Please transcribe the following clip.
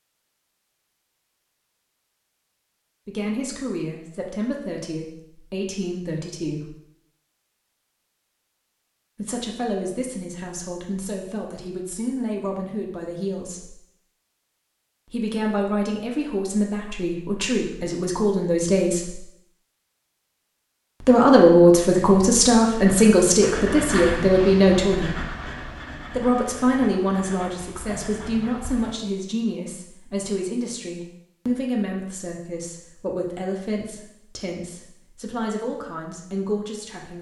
Began his career September 30th, 1832. With such a fellow as this in his household, Monceux felt that he would soon lay Robin Hood by the heels. He began by riding every horse in the battery, or troop, as it was called in those days. There were other awards for the quarterstaff and single stick, but this year there would be no tournament. That Roberts finally won his largest success was due not so much to his genius as to his industry, moving a mammoth circus, what with elephants, tents, supplies of all kinds, and gorgeous trappings.